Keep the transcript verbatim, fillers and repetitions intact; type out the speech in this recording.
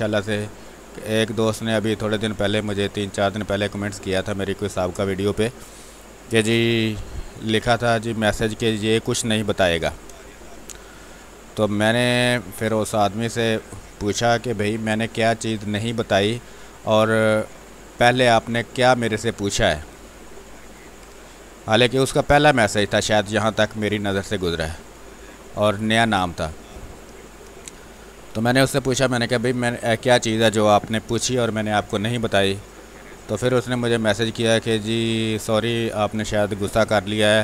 माशाल्लाह से एक दोस्त ने अभी थोड़े दिन पहले मुझे तीन चार दिन पहले कमेंट्स किया था मेरी कोई साबिक़ा वीडियो पे कि जी लिखा था जी मैसेज के ये कुछ नहीं बताएगा। तो मैंने फिर उस आदमी से पूछा कि भाई मैंने क्या चीज़ नहीं बताई और पहले आपने क्या मेरे से पूछा है। हालांकि उसका पहला मैसेज था, शायद यहाँ तक मेरी नज़र से गुजरा है, और नया नाम था। तो मैंने उससे पूछा, मैंने कहा भाई मैं क्या चीज़ है जो आपने पूछी और मैंने आपको नहीं बताई। तो फिर उसने मुझे मैसेज किया कि जी सॉरी आपने शायद गुस्सा कर लिया है,